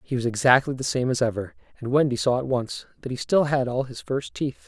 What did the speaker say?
He was exactly the same as ever, and Wendy saw at once that he still had all his first teeth.